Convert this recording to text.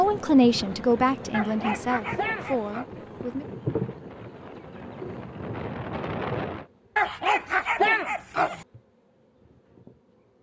no inclination to go back to England himself, for, with